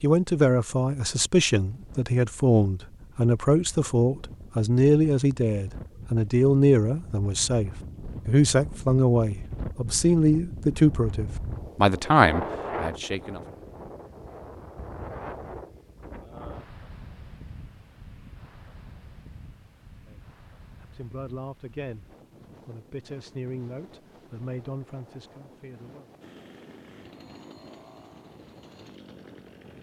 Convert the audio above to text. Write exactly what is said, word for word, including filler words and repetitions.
He went to verify a suspicion that he had formed, and approached the fort as nearly as he dared, and a deal nearer than was safe. Cahusac flung away, obscenely vituperative. By the time I had shaken off... Captain Blood laughed again, on a bitter, sneering note that made Don Francisco fear the world.